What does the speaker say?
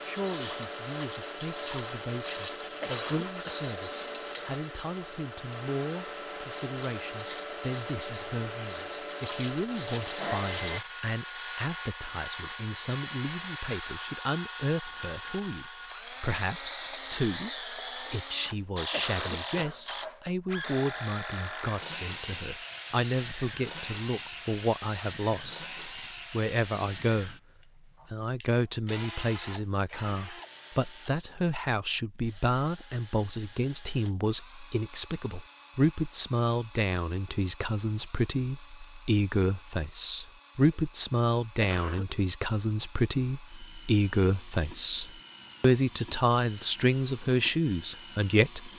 Surely his years of faithful devotion, of willing service, had entitled him to more consideration than this at her hands. If you really want to find her, an advertisement in some leading paper should unearth her for you. Perhaps, too, if she was shabbily dressed, a reward might be a godsend to her. I never forget to look for what I have lost, wherever I go, and I go to many places in my car. But that her house should be barred and bolted against him was inexplicable. Rupert smiled down into his cousin's pretty, eager face. Worthy to tie the strings of her shoes, and yet